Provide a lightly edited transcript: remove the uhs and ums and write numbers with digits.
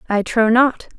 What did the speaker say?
I trow not.